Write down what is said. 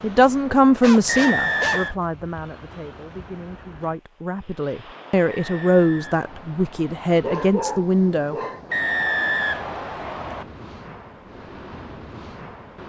"It doesn't come from Messina," replied the man at the table, beginning to write rapidly. Ere it arose, that wicked head, against the window.